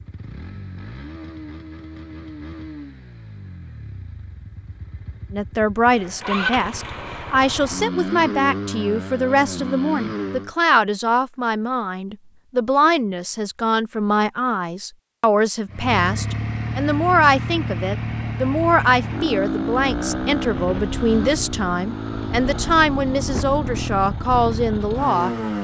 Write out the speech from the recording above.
At their brightest and best, I shall sit with my back to you for the rest of the morning. The cloud is off my mind, the blindness has gone from my eyes. Hours have passed, and the more I think of it, the more I fear the blank interval between this time and the time when Mrs. Oldershaw calls in the loft